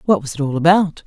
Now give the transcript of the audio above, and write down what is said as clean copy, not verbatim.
What was it all about?